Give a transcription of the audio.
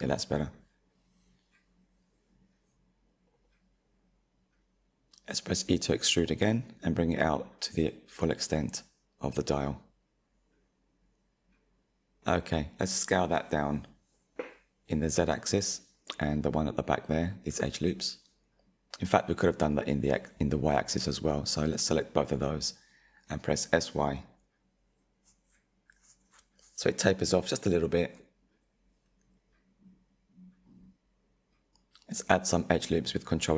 de la espera. Let's press E to extrude again and bring it out to the full extent of the dial. Okay, let's scale that down in the Z-axis, and the one at the back there, these edge loops. In fact, we could have done that in the Y-axis as well, so let's select both of those and press SY. So it tapers off just a little bit. Let's add some edge loops with Ctrl